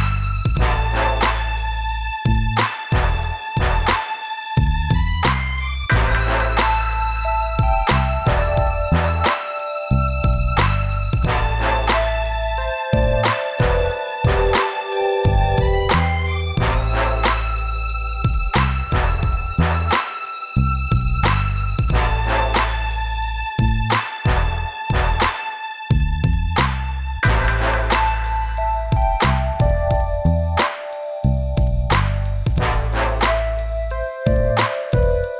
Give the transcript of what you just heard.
(no speech)